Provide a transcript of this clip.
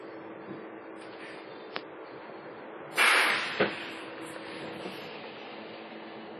(no speech)